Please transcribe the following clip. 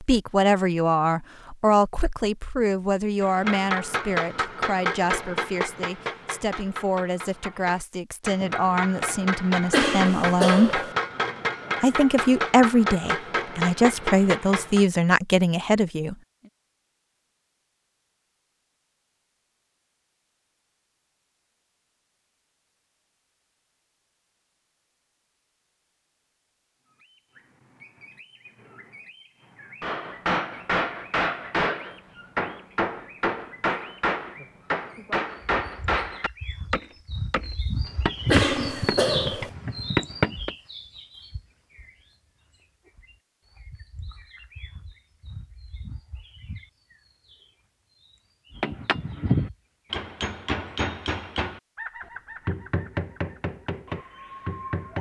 speak whatever you are, or I'll quickly prove whether you are man or spirit," cried Jasper fiercely, stepping forward as if to grasp the extended arm that seemed to menace him alone. "I think of you every day, and I just pray that those thieves are not getting ahead of you."